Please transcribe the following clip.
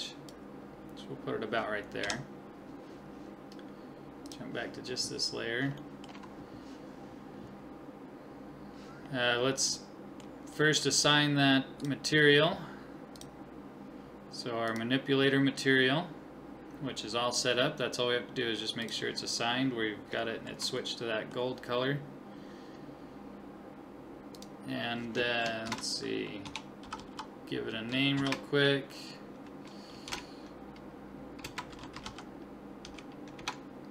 So we'll put it about right there. Jump back to just this layer. Let's first assign that material. So our manipulator material, which is all set up, that's all we have to do is just make sure it's assigned. We've got it and it's switched to that gold color. And let's see, give it a name real quick.